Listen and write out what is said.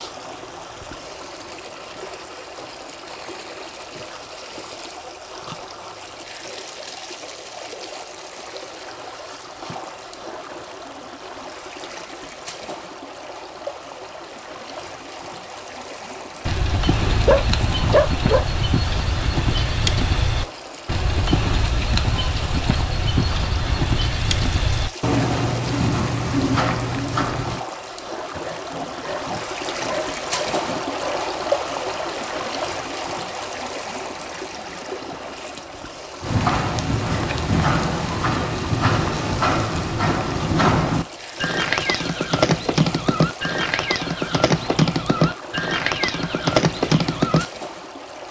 (no speech)